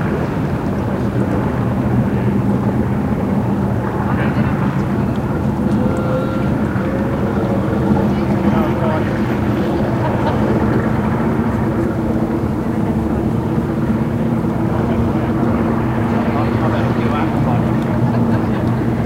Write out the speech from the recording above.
(no speech)